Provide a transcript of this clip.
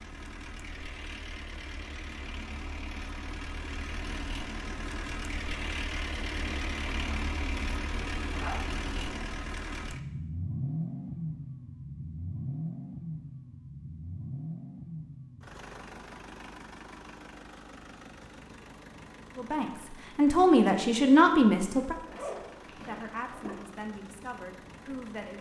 Banks, and told me that she should not be missed till breakfast, that her absence then be discovered proved that it